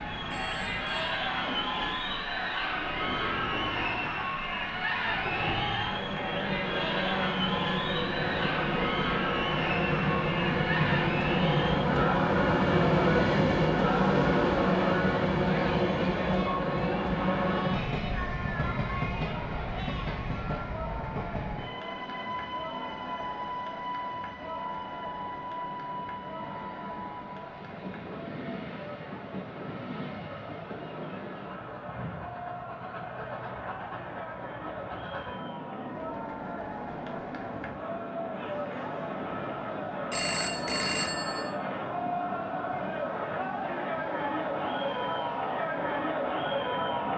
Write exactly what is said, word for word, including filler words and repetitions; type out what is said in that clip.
(no speech)